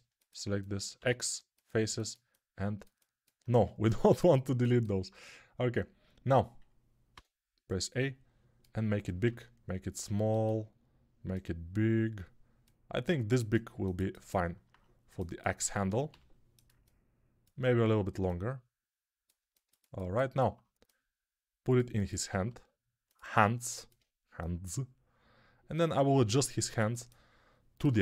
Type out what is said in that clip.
select this X, faces, and no, we don't want to delete those. Okay, now press A and make it big, make it small, make it big. I think this big will be fine for the axe handle. Maybe a little bit longer. Alright, now put it in his hands, and then I will adjust his hands to the